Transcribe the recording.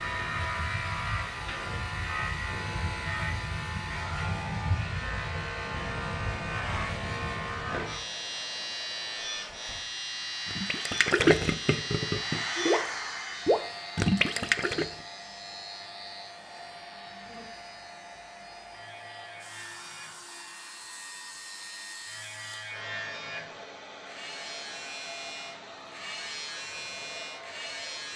(no speech)